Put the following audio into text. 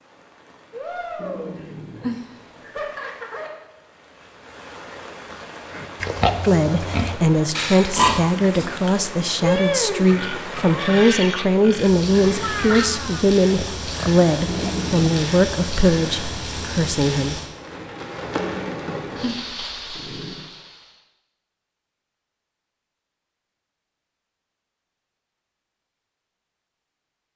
fled, and as Trent staggered across the shattered street, from holes and crannies in the ruins, fierce women fled from their work of pillage, cursing him.